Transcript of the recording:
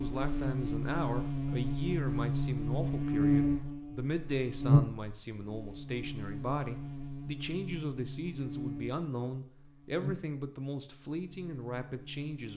whose lifetime is an hour, a year might seem an awful period, the midday sun might seem an almost stationary body, the changes of the seasons would be unknown, everything but the most fleeting and rapid changes